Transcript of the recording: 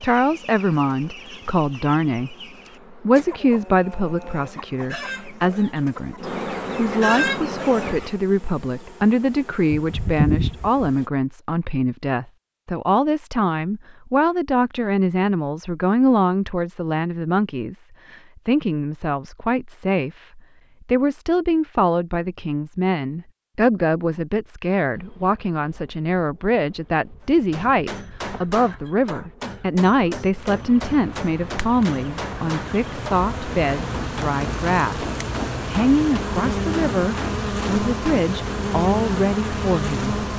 Charles Evrémonde, called Darnay, was accused by the public prosecutor as an emigrant, whose life was forfeit to the Republic under the decree which banished all emigrants on pain of death. Though all this time, while the doctor and his animals were going along towards the land of the monkeys, thinking themselves quite safe, they were still being followed by the king's men. Gub-Gub was a bit scared, walking on such a narrow bridge at that dizzy height above the river. At night they slept in tents made of palm leaves on thick, soft beds of dried grass. Hanging across the river was a bridge all ready for him.